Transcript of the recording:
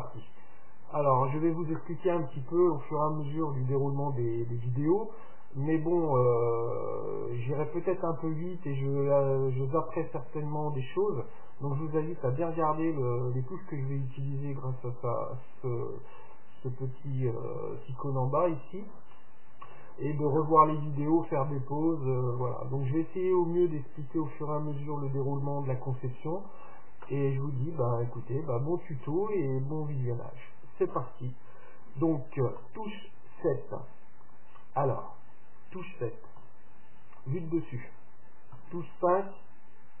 partie. Alors, je vais vous expliquer un petit peu au fur et à mesure du déroulement des vidéos, mais bon, j'irai peut-être un peu vite et je zapperai certainement des choses, donc je vous invite à bien regarder les touches que je vais utiliser grâce à ce petit icône en bas ici, et de revoir les vidéos, faire des pauses, voilà. Donc je vais essayer au mieux d'expliquer au fur et à mesure le déroulement de la conception, et je vous dis, écoutez, bon tuto et bon visionnage. C'est parti. Donc, touche 7. Alors, touche 7. Vite dessus. Touche 5.